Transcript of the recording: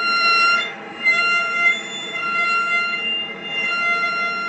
(no speech)